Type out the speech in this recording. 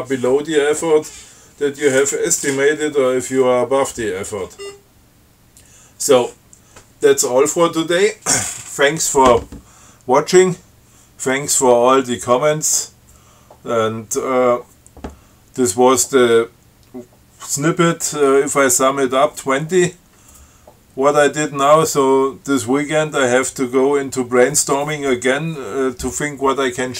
below the effort that you have estimated, or if you are above the effort. So that's all for today. Thanks for watching. Thanks for all the comments. And this was the snippet, if I sum it up, 20. What I did now, so this weekend I have to go into brainstorming again to think what I can